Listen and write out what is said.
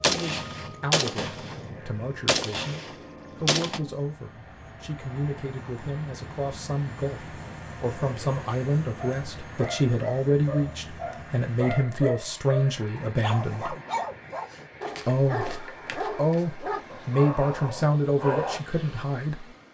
He was out of it, tumultuous vision. Her work was over. She communicated with him as across some gulf, or from some island of rest that she had already reached, and it made him feel strangely abandoned. Oh! Mae Bartram sounded over what she couldn't hide.